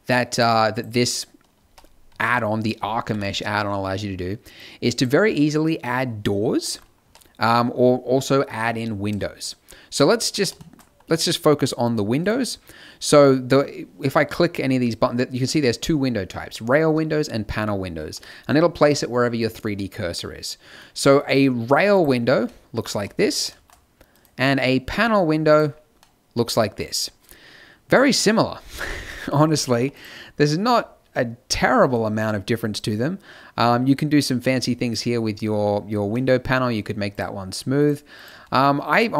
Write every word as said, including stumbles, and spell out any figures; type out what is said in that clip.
that, uh, that this add-on, the Archimesh add-on, allows you to do is to very easily add doors um, or also add in windows. So let's just let's just focus on the windows. So the, if I click any of these buttons, you can see there's two window types, rail windows and panel windows, and it'll place it wherever your three D cursor is. So a rail window looks like this, and a panel window looks like this. Very similar, honestly. There's not a terrible amount of difference to them. Um, you can do some fancy things here with your, your window panel. You could make that one smooth. Um, I